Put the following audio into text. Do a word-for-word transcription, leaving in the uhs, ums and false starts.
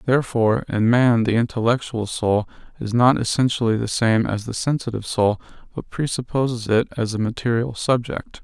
Therefore, in man, the intellectual soul is not essentially the same as the sensitive soul, but presupposes it as a material subject.